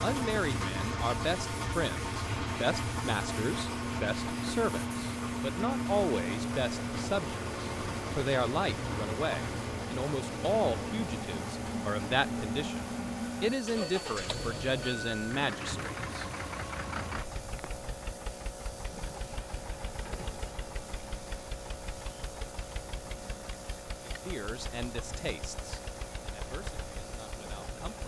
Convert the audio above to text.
Unmarried men are best friends, best masters, best servants, but not always best subjects, for they are light to run away, and almost all fugitives are of that condition. It is indifferent for judges and magistrates. Fears and distastes. Adversity is not without comfort.